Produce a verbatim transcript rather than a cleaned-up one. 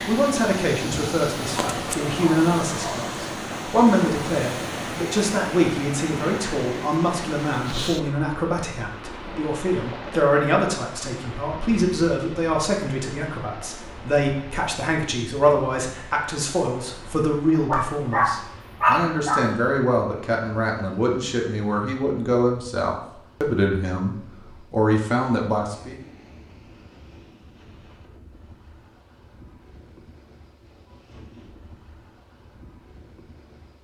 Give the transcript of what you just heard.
We once had occasion to refer to this fact in a human analysis class. One member declared that just that week he had seen a very tall, unmuscular man performing an acrobatic act, the Orpheum. If there are any other types taking part, please observe that they are secondary to the acrobats. They catch the handkerchiefs or otherwise act as foils for the real performers. I understand very well that Captain Rattlin wouldn't ship me where he wouldn't go himself. Prohibited him, or he found that by speaking.